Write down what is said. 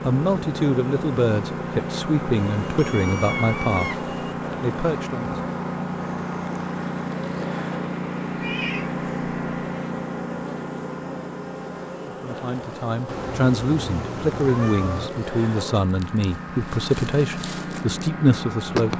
A multitude of little birds kept sweeping and twittering about my path. They perched on the... from time to time, translucent, flickering wings between the sun and me, with precipitation, the steepness of the slope,